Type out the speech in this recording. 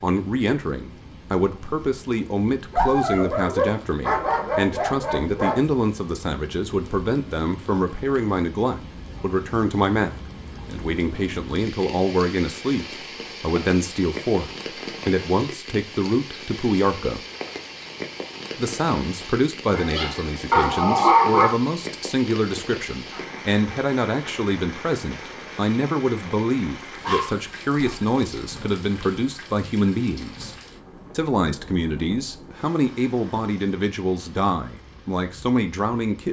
On re-entering, I would purposely omit closing the passage after me, and trusting that the indolence of the savages would prevent them from repairing my neglect, would return to my mat, and waiting patiently until all were again asleep, I would then steal forth, and at once take the route to Puiarca. The sounds produced by the natives on these occasions were of a most singular description, and had I not actually been present, I never would have believed that such curious noises could have been produced by human beings. Civilized communities, how many able-bodied individuals die, like so many drowning kittens,